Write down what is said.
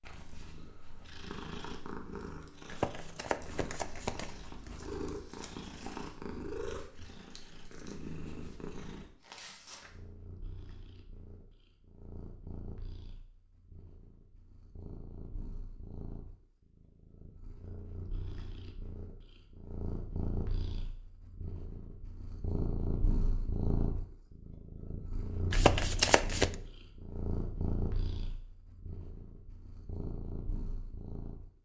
(no speech)